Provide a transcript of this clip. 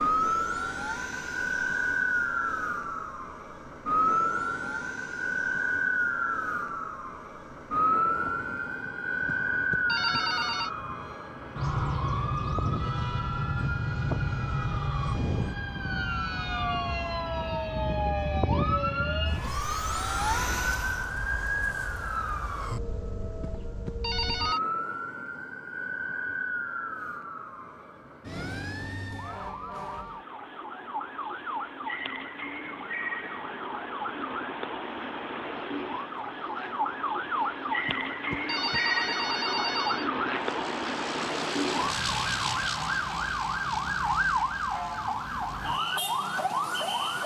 (no speech)